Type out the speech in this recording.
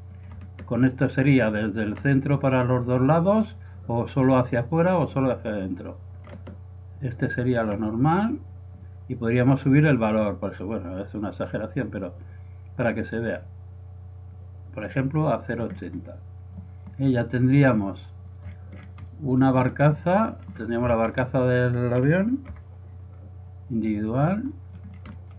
Con esto sería desde el centro para los dos lados, o solo hacia afuera o solo hacia adentro. Este sería lo normal y podríamos subir el valor, por eso, bueno, es una exageración, pero para que se vea. Por ejemplo, a 0,80. Y ya tendríamos una barcaza, tendríamos la barcaza del avión individual.